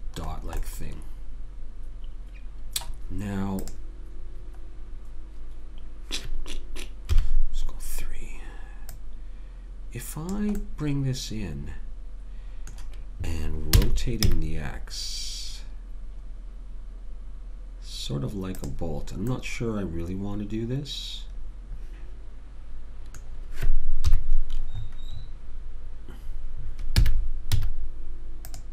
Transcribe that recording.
dot-like thing. Now, let's go 3. If I bring this in and rotating the X, sort of like a bolt, I'm not sure I really want to do this.